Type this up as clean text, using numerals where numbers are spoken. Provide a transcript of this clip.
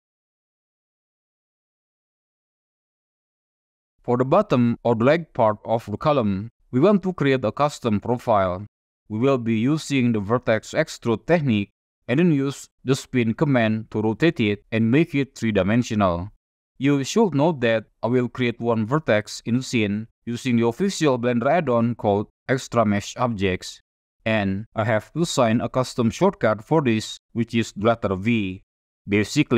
For the bottom or the leg part of the column, we want to create a custom profile. We will be using the vertex extrude technique and then use the spin command to rotate it and make it 3-dimensional. You should note that I will create one vertex in the scene using the official Blender add-on called Extra Mesh Objects. And I have to assign a custom shortcut for this, which is the letter V. Basically,